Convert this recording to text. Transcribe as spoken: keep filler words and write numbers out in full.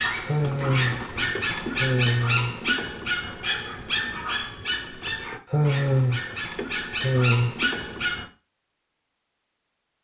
(no speech)